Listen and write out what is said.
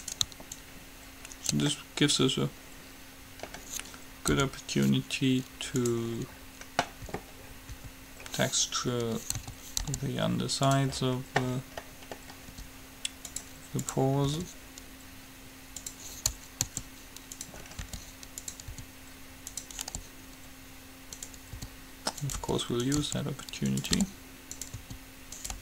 So this gives us a good opportunity to texture the undersides of the pores. Of course, we'll use that opportunity.